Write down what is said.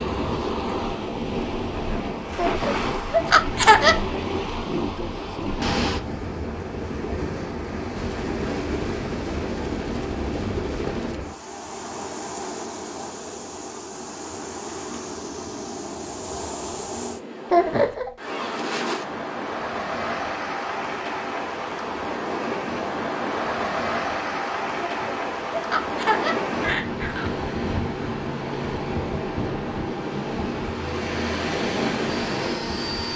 (no speech)